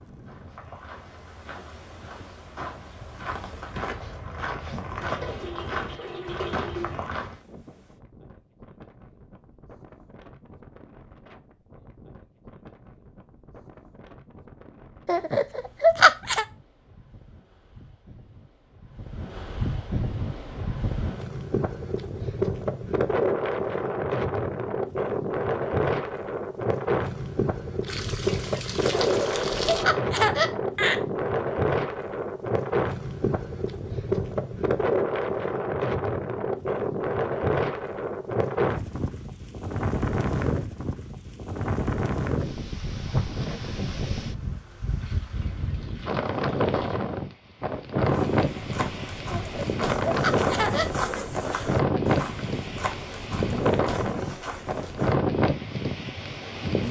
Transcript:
(no speech)